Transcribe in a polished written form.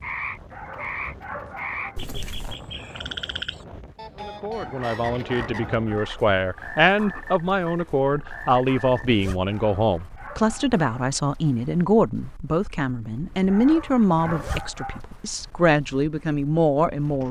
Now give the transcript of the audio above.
When I volunteered to become your squire, and, of my own accord, I'll leave off being one and go home. Clustered about, I saw Enid and Gordon, both cameramen, and a miniature mob of extra people, gradually becoming more and more